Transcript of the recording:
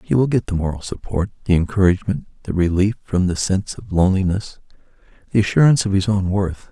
You will get the moral support, the encouragement, the relief from the sense of loneliness, the assurance of his own worth,